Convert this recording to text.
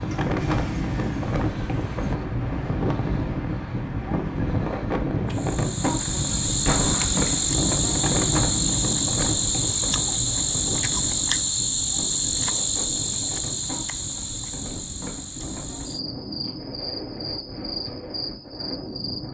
(no speech)